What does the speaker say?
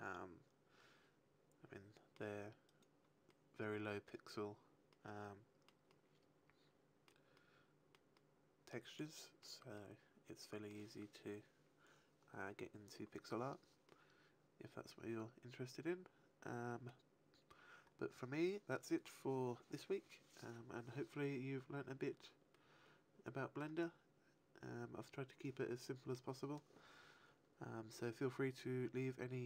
I mean, they're very low pixel textures, so it's fairly easy to get into pixel art if that's what you're interested in. But for me, that's it for this week, and hopefully you've learnt a bit about Blender. I've tried to keep it as simple as possible, so feel free to leave any